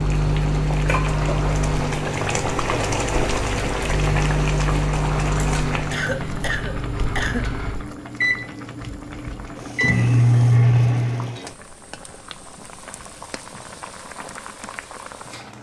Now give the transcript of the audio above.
(no speech)